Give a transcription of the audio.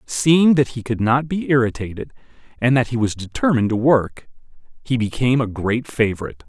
Seeing that he could not be irritated, and that he was determined to work, he became a great favorite.